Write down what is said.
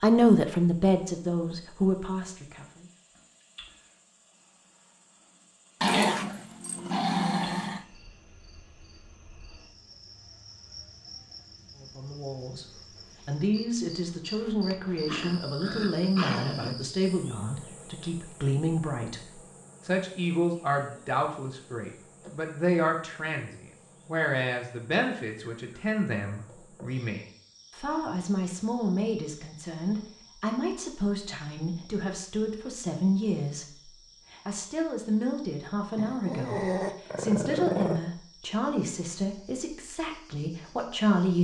I know that from the beds of those who were past recovery. On the walls. And these it is the chosen recreation of a little lame man about the stable yard to keep gleaming bright. Such evils are doubtless great, but they are transient, whereas the benefits which attend them remain. Far as my small maid is concerned, I might suppose time to have stood for 7 years, as still as the mill did half an hour ago, since little Emma, Charlie's sister, is exactly what Charlie used